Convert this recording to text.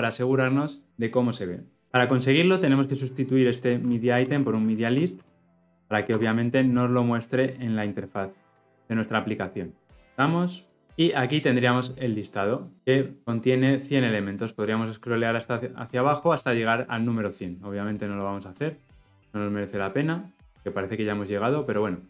para asegurarnos de cómo se ve. Para conseguirlo tenemos que sustituir este media item por un media list para que obviamente nos lo muestre en la interfaz de nuestra aplicación. Damos y aquí tendríamos el listado que contiene 100 elementos. Podríamos scrollear hacia abajo hasta llegar al número 100. Obviamente no lo vamos a hacer, no nos merece la pena, que parece que ya hemos llegado, pero bueno,